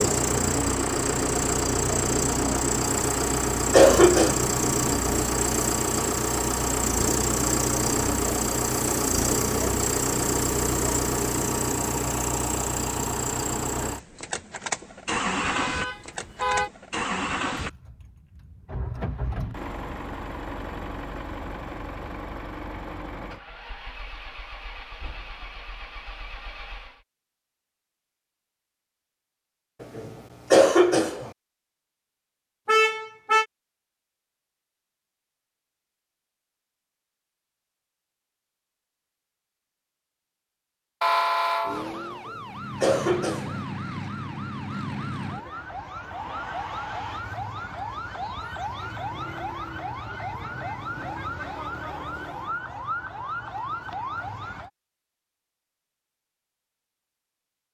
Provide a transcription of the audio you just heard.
(no speech)